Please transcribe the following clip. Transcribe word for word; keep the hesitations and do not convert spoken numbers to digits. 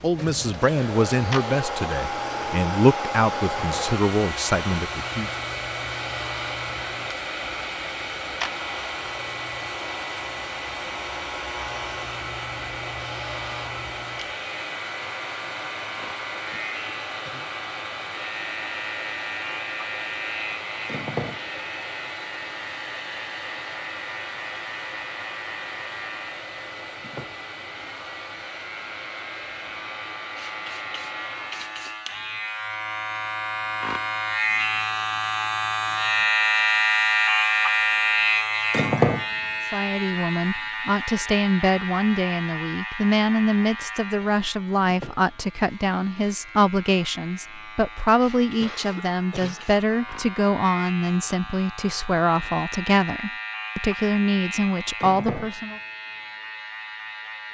Old Missus Brand was in her best today, and looked out with considerable excitement at the heat. Society woman ought to stay in bed one day in the week. The man in the midst of the rush of life ought to cut down his obligations, but probably each of them does better to go on than simply to swear off altogether particular needs in which all the personal